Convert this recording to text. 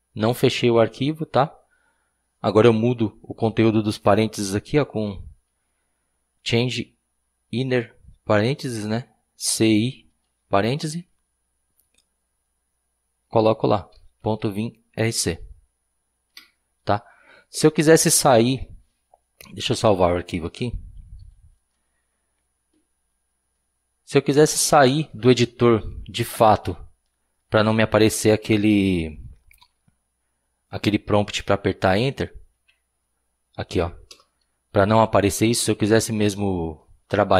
Não fechei o arquivo, tá? Agora eu mudo o conteúdo dos parênteses aqui, ó, com change inner parênteses, né? CI parêntese. Coloco lá, .vim.rc. Tá? Se eu quisesse sair, deixa eu salvar o arquivo aqui. Se eu quisesse sair do editor de fato, para não me aparecer aquele prompt para apertar Enter, aqui ó, para não aparecer isso, se eu quisesse mesmo trabalhar